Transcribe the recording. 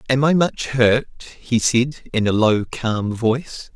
"Am I much hurt?" he said in a low, calm voice.